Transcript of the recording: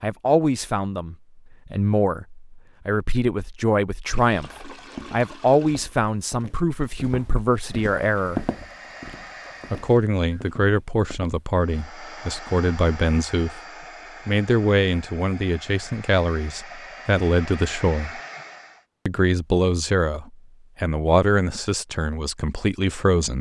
I have always found them, and more. I repeat it with joy, with triumph. I have always found some proof of human perversity or error. Accordingly, the greater portion of the party, escorted by Ben Zoof, made their way into one of the adjacent galleries that led to the shore. Degrees below zero, and the water in the cistern was completely frozen.